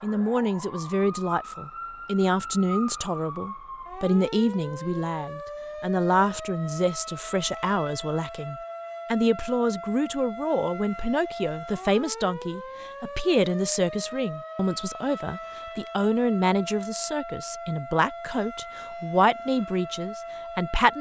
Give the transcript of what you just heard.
In the mornings it was very delightful, in the afternoons tolerable, but in the evenings we lagged, and the laughter and zest of fresher hours were lacking, and the applause grew to a roar when Pinocchio, the famous donkey, appeared in the circus ring. The performance was over. The owner and manager of the circus, in a black coat, white knee breeches, and patent